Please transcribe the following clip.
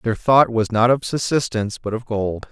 Their thought was not of subsistence, but of gold.